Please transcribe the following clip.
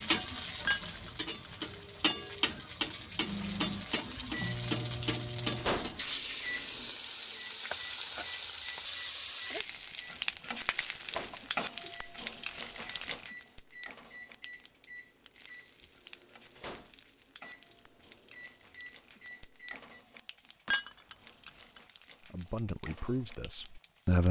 Abundantly proves this.